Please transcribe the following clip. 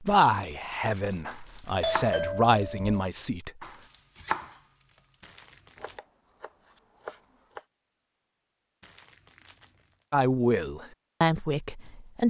"By heaven!" I said, rising in my seat. "I will." Lampwick, and